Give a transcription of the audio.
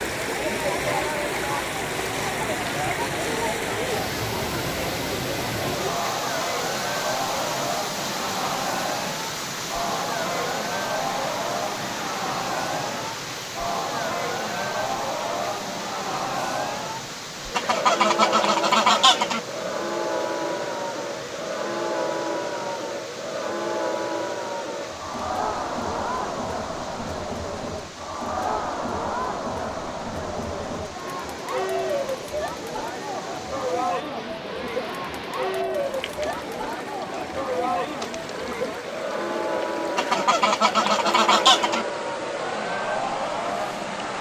(no speech)